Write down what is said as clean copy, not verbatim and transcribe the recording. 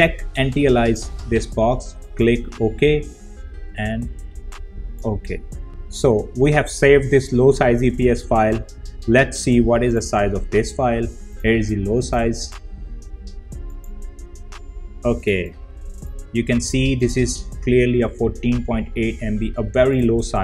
check anti-alias this box, click OK and OK. So we have saved this low size EPS file. Let's see what is the size of this file. Here is the low size. Okay, you can see this is clearly a 14.8 MB, a very low size.